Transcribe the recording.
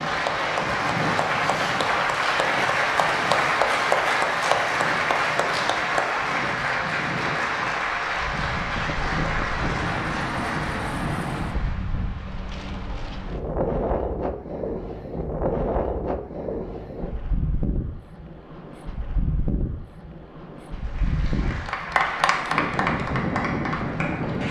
(no speech)